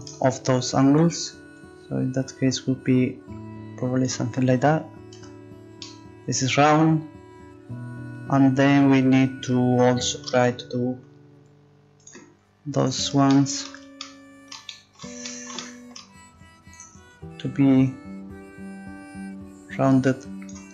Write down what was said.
of those angles. So in that case would be probably something like that. This is round, and then we need to also try to do those ones to be rounded